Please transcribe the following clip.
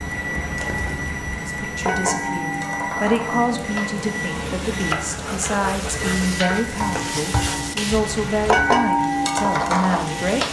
His picture disappeared, but it caused Beauty to think that the Beast, besides being very powerful, was also very kind. So, now, Drake,